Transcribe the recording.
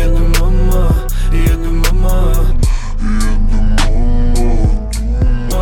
(no speech)